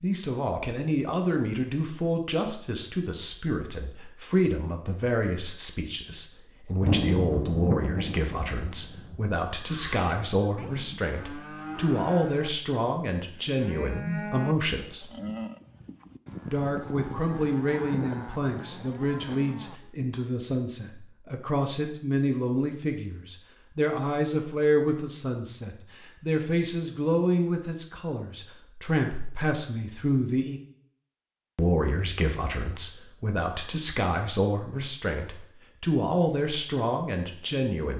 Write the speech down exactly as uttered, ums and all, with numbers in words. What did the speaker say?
Least of all can any other meter do full justice to the spirit and freedom of the various speeches in which the old warriors give utterance, without disguise or restraint, to all their strong and genuine emotions. Dark with crumbling railing and planks, the bridge leads into the sunset. Across it, many lonely figures, their eyes aflare with the sunset, their faces glowing with its colors, tramp past me through the e warriors give utterance, without disguise or restraint, to all their strong and genuine